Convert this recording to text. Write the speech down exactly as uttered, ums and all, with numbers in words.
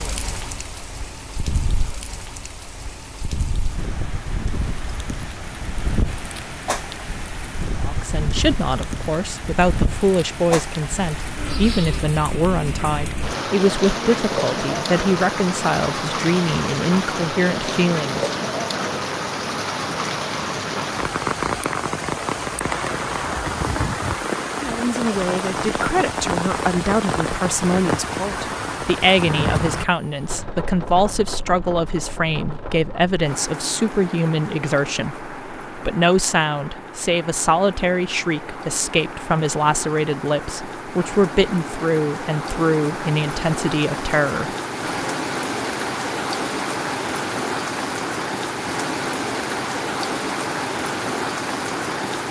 Oxen should not, of course, without the foolish boy's consent, even if the knot were untied. It was with difficulty that he reconciled his dreamy and incoherent feelings. In a way that did credit to her undoubtedly parsimonious quality. The agony of his countenance, the convulsive struggle of his frame, gave evidence of superhuman exertion. But no sound, save a solitary shriek, escaped from his lacerated lips, which were bitten through and through in the intensity of terror.